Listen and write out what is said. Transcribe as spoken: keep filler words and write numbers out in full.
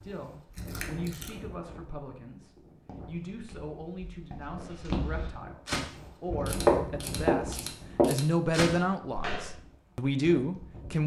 Still, when you speak of us Republicans, you do so only to denounce us as reptiles, or, at best, as no better than outlaws. We do